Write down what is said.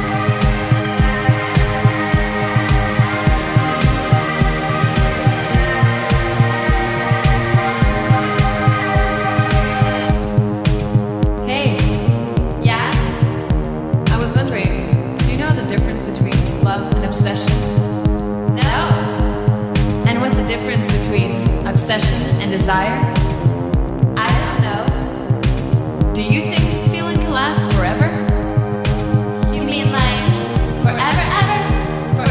Obsession and desire? I don't know. Do you think this feeling can last forever?